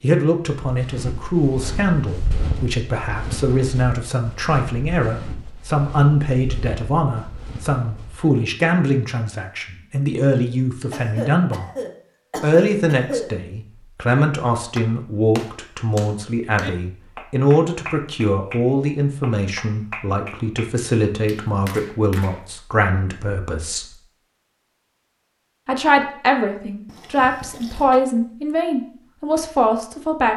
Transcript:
He had looked upon it as a cruel scandal, which had perhaps arisen out of some trifling error, some unpaid debt of honour, some foolish gambling transaction in the early youth of Henry Dunbar. Early the next day, Clement Austin walked to Maudsley Abbey in order to procure all the information likely to facilitate Margaret Wilmot's grand purpose. I tried everything, traps and poison, in vain, and was forced to fall back